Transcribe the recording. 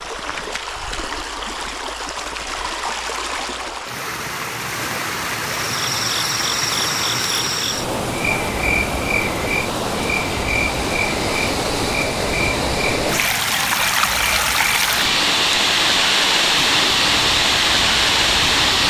(no speech)